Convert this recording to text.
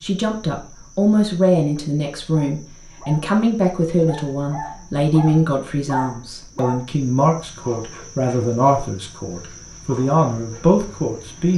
She jumped up, almost ran into the next room, and coming back with her little one, laid him in Godfrey's arms. In King Mark's court rather than Arthur's court, for the honour of both courts being